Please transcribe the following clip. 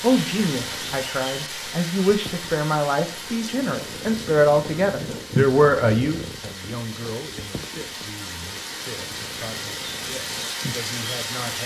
"Oh, genius," I cried, "as you wish to spare my life, be generous, and spare it altogether." There were a youth and young girl in the pit reading his fish, because he had not